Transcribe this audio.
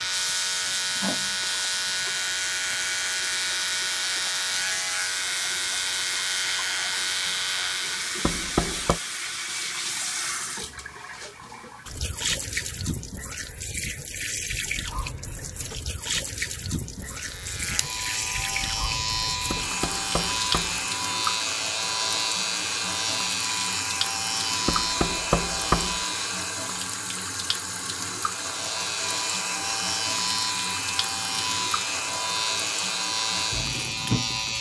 (no speech)